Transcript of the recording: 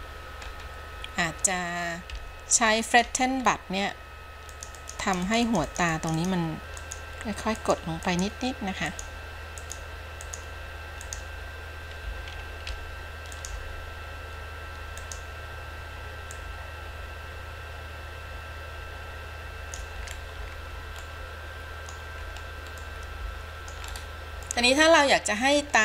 อาจจะใช้ flatten brush เนี่ยทำให้หัวตาตรงนี้มันค่อยๆกดลงไปนิดๆนะคะตอนนี้ถ้าเราอยากจะให้ตา